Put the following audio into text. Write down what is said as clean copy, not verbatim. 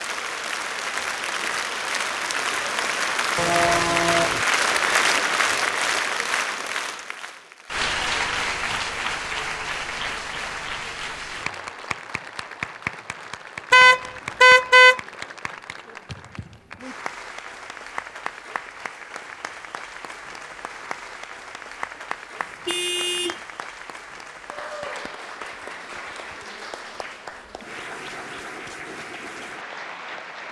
(no speech)